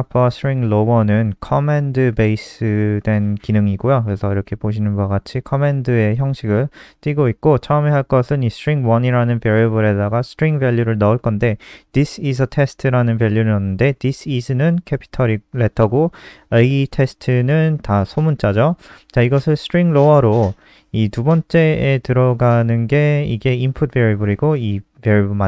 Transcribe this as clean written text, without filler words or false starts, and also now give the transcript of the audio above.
string lower는 커맨드 베이스된 기능이고요. 그래서 이렇게 보시는 바와 같이 커맨드의 형식을 띄고 있고, 처음에 할 것은 이 string1이라는 variable에다가 string value를 넣을 건데, this is a test라는 value를 넣는데, this is는 캐피털 레터고 a test는 다 소문자죠. 자, 이것을 string lower로 이 두 번째에 들어가는 게 이게 input variable이고, 이 variable